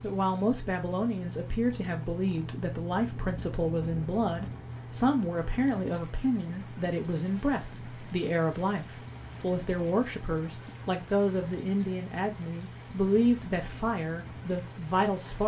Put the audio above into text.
While most Babylonians appear to have believed that the life principle was in blood, some were apparently of opinion that it was in breath, the air of life, while their worshippers, like those of the Indian Agni, believed that fire, the "vital spark